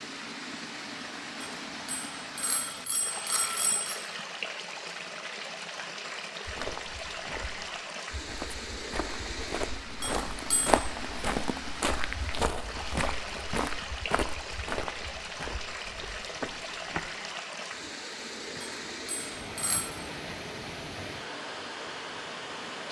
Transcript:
(no speech)